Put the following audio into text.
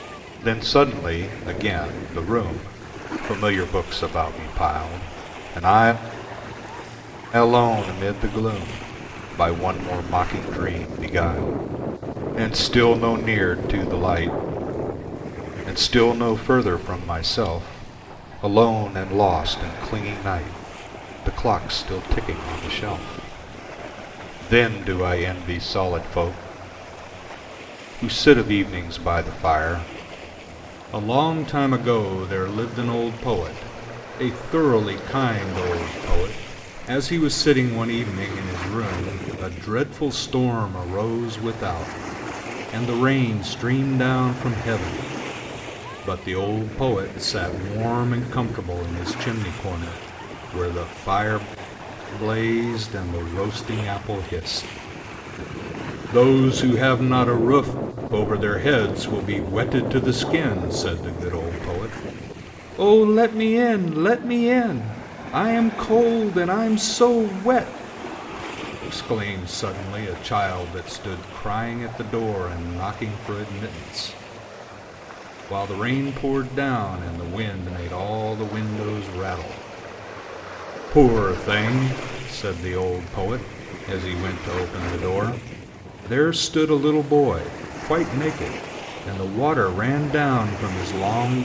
Then suddenly, again, the room, familiar books about me piled, and I alone amid the gloom, by one more mocking dream beguiled, and still no near to the light, and still no further from myself, alone and lost in clinging night, the clock still ticking on the shelf. Then do I envy solid folk, who sit of evenings by the fire. A long time ago there lived an old poet, a thoroughly kind old poet. As he was sitting one evening in his room, a dreadful storm arose without, and the rain streamed down from heaven. But the old poet sat warm and comfortable in his chimney corner, where the fire blazed and the roasting apple hissed. "Those who have not a roof over their heads will be wetted to the skin," said the good old poet. "Oh, let me in, let me in! I am cold and I'm so wet!" exclaimed suddenly a child that stood crying at the door and knocking for admittance, while the rain poured down and the wind made all the windows rattle. "Poor thing," said the old poet as he went to open the door. There stood a little boy, quite naked, and the water ran down from his long